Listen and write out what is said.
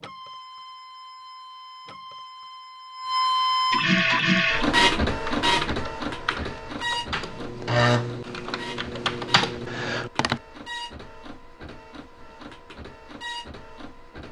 (no speech)